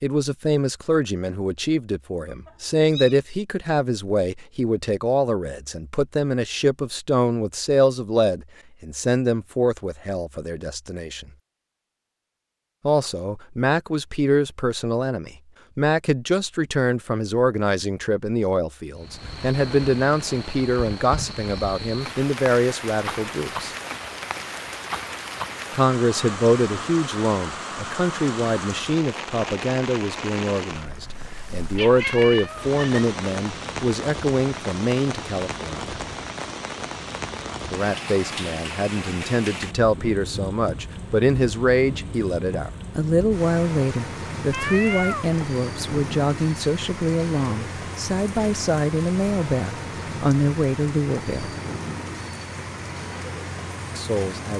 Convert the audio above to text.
It was a famous clergyman who achieved it for him, saying that if he could have his way, he would take all the Reds and put them in a ship of stone with sails of lead and send them forth with hell for their destination. Also, Mac was Peter's personal enemy. Mac had just returned from his organizing trip in the oil fields and had been denouncing Peter and gossiping about him in the various radical groups. Congress had voted a huge loan. A countrywide machine of propaganda was being organized, and the oratory of 4-Minute Men was echoing from Maine to California. The rat-faced man hadn't intended to tell Peter so much, but in his rage, he let it out. A little while later, the 3 white envelopes were jogging sociably along, side by side in a mail bag, on their way to Louisville. Souls had